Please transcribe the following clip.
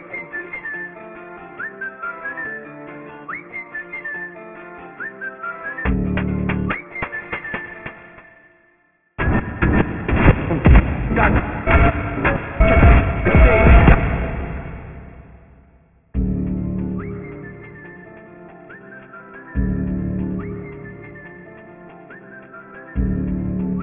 (no speech)